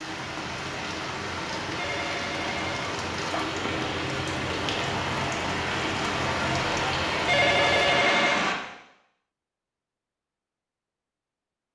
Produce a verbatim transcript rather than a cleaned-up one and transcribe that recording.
(no speech)